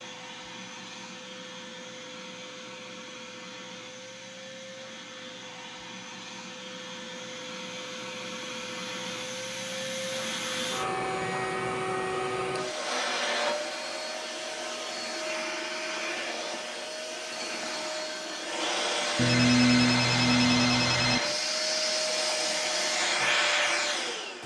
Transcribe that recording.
(no speech)